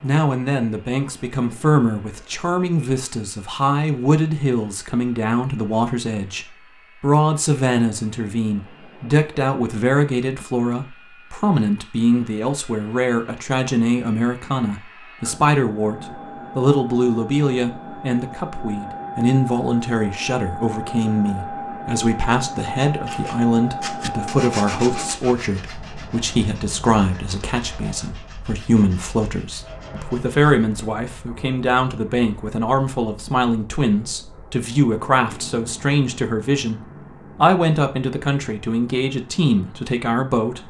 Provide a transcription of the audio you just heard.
Now and then the banks become firmer with charming vistas of high, wooded hills coming down to the water's edge. Broad savannas intervene, decked out with variegated flora, prominent being the elsewhere rare Atraginae americana, the spiderwort, the little blue lobelia, and the cupweed. An involuntary shudder overcame me as we passed the head of the island at the foot of our host's orchard, which he had described as a catch basin for human floaters. With the ferryman's wife, who came down to the bank with an armful of smiling twins to view a craft so strange to her vision, I went up into the country to engage a team to take our boat